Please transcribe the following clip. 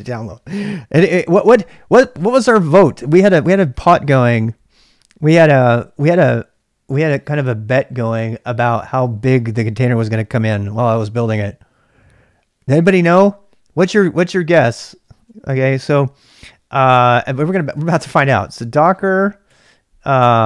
download. And what was our vote? We had a pot going. We had a kind of a bet going about how big the container was going to come in while I was building it. Anybody know? What's your guess? Okay, so we're about to find out. So Docker